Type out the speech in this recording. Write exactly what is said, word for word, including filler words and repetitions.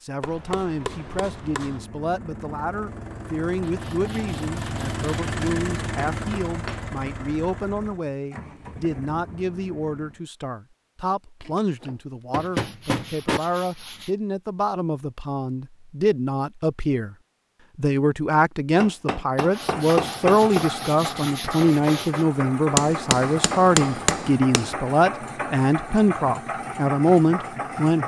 Several times he pressed Gideon Spilett, but the latter, fearing with good reason that Herbert's wounds, half healed, might reopen on the way, did not give the order to start. Top plunged into the water, but the capybara, hidden at the bottom of the pond, did not appear. They were to act against the pirates was thoroughly discussed on the twenty-ninth of November by Cyrus Harding, Gideon Spilett, and Pencroft, at a moment when